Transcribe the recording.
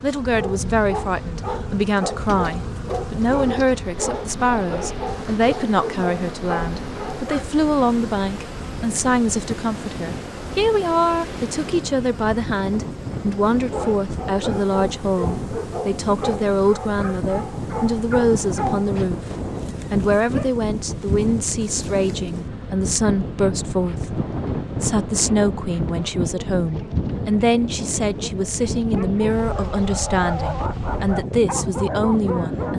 Little Gerda was very frightened and began to cry, but no one heard her except the sparrows, and they could not carry her to land, but they flew along the bank and sang as if to comfort her. "Here we are!" They took each other by the hand and wandered forth out of the large hall. They talked of their old grandmother and of the roses upon the roof, and wherever they went the wind ceased raging and the sun burst forth. Sat the Snow Queen when she was at home, and then she said she was sitting in the mirror of understanding, and that this was the only one